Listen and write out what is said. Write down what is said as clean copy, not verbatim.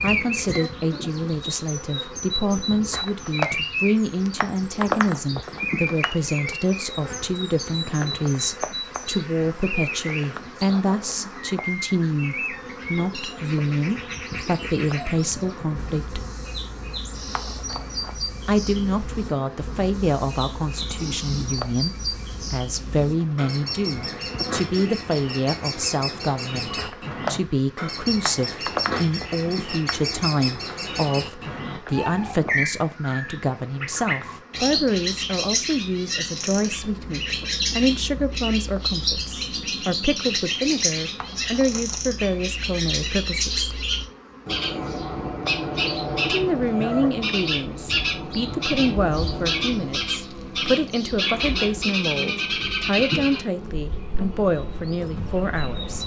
I considered a due legislative departments would be to bring into antagonism the representatives of two different countries, to war perpetually, and thus to continue not union, but the irreplaceable conflict. I do not regard the failure of our constitutional union, as very many do, to be the failure of self-government, to be conclusive in all future time of the unfitness of man to govern himself. Barberries are also used as a dry sweetmeat, and in sugar plums or comfits, are pickled with vinegar, and are used for various culinary purposes. In the remaining ingredients, beat the pudding well for a few minutes, put it into a buttered basin or mold, tie it down tightly, and boil for nearly 4 hours.